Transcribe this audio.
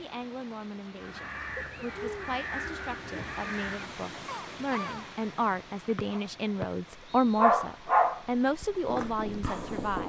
the Anglo-Norman invasion, which was quite as destructive of native books, learning, and art as the Danish inroads, or more so, and most of the old volumes that survive